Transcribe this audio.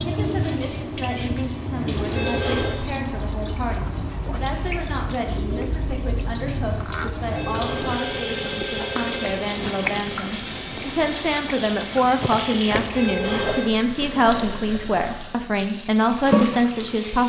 Kitchens have been dishes that evening so somebody would have had things prepared for the whole party. But as they were not ready, Mr. Pickwick undertook, despite all the protestations to the contrary of Angelo Bantam, to send Sam for them at 4 o'clock in the afternoon to the M.C.'s house in Queen Square, offering, and also at the sense that she was possibly